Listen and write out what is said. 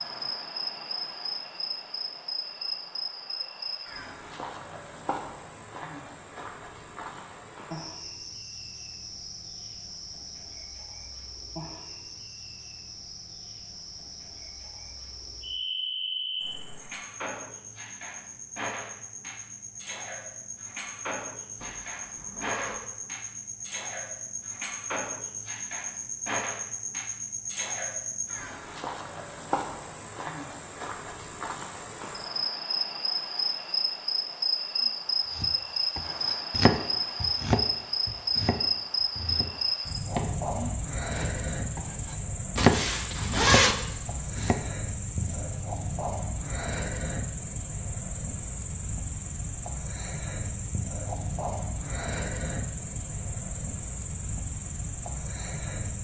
(no speech)